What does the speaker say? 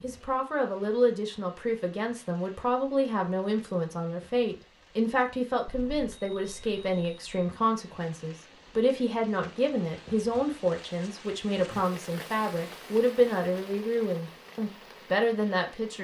His proffer of a little additional proof against them would probably have no influence on their fate. In fact, he felt convinced they would escape any extreme consequences. But if he had not given it, his own fortunes, which made a promising fabric, would have been utterly ruined. Better than that picture